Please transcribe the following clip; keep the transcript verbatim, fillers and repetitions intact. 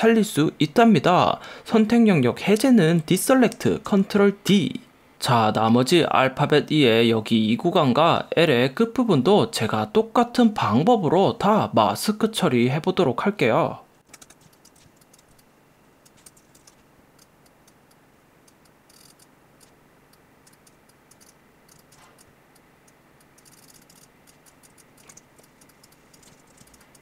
살릴 수 있답니다. 선택 영역 해제는 디셀렉트 컨트롤 디. 자, 나머지 알파벳 E의 여기 이 구간과 L의 끝부분도 제가 똑같은 방법으로 다 마스크 처리해 보도록 할게요.